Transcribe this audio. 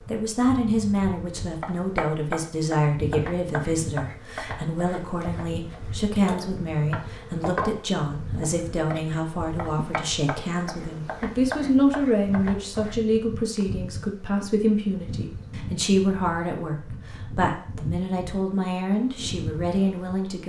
There was that in his manner which left no doubt of his desire to get rid of the visitor, and Will accordingly shook hands with Mary and looked at John as if doubting how far to offer to shake hands with him. But this was not a realm in which such illegal proceedings could pass with impunity. And she were hard at work, but the minute I told my errand, she were ready and willing to go.